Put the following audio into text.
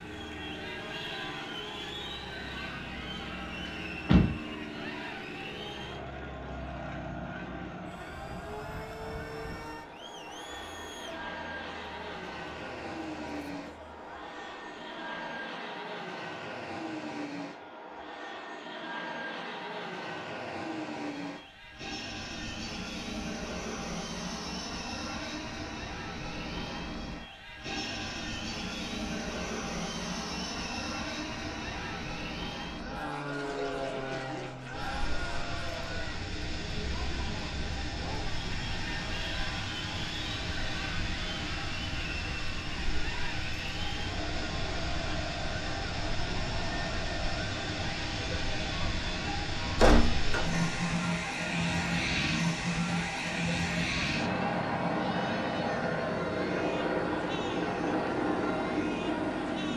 (no speech)